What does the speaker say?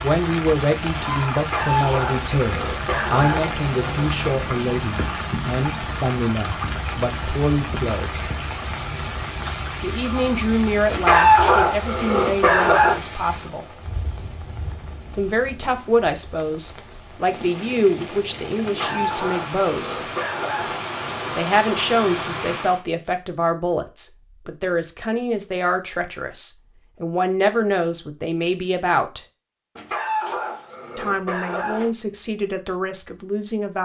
When we were ready to embark on our return, I met on the seashore a lady and some men, but poorly clothed. The evening drew near at last, and everything made wonderful as possible. Some very tough wood, I suppose, like the yew with which the English used to make bows. They haven't shown since they felt the effect of our bullets, but they're as cunning as they are treacherous, and one never knows what they may be about. Time when they have only succeeded at the risk of losing a